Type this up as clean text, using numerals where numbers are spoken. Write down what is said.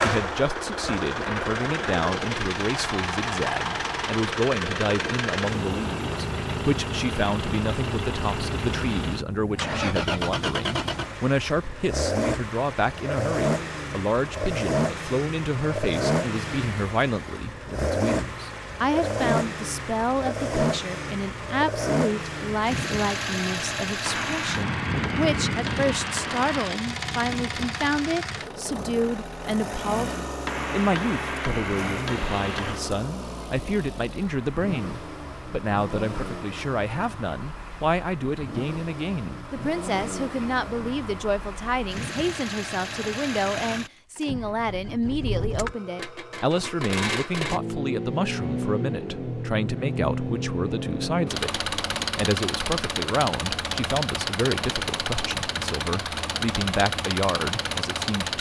He had just succeeded in curving it down into a graceful zigzag, and was going to dive in among the leaves, which she found to be nothing but the tops of the trees under which she had been wandering, when a sharp hiss made her draw back in a hurry. A large pigeon had flown into her face and was beating her violently with its wings. I had found the spell of the picture in an absolute life-likeness of expression, which, at first startling, finally confounded, subdued, and appalled him. In my youth, Brother William replied to his son, I feared it might injure the brain. But now that I'm perfectly sure I have none, why, I do it again and again. The princess, who could not believe the joyful tidings, hastened herself to the window and, seeing Aladdin, immediately opened it. Alice remained looking thoughtfully at the mushroom for a minute, trying to make out which were the two sides of it. And as it was perfectly round, she found this a very difficult question, Silver, leaping back a yard, as it seemed